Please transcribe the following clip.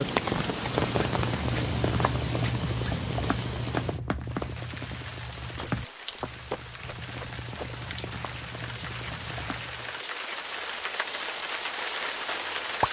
(no speech)